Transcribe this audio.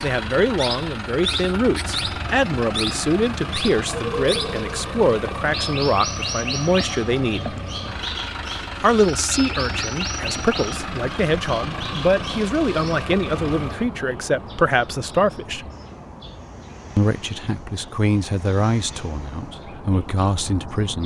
They have very long and very thin roots, admirably suited to pierce the grit and explore the cracks in the rock to find the moisture they need. Our little sea urchin has prickles, like the hedgehog, but he is really unlike any other living creature except perhaps a starfish. The wretched hapless queens had their eyes torn out and were cast into prison.